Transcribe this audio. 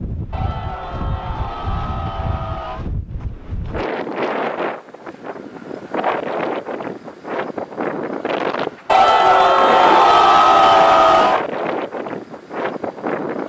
(no speech)